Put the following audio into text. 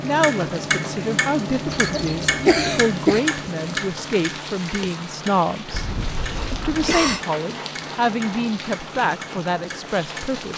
Now let us consider how difficult it is even for great men to escape from being Snobs. To the same college, having been kept back for that express purpose, M.